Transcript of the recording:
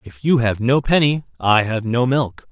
If you have no penny, I have no milk.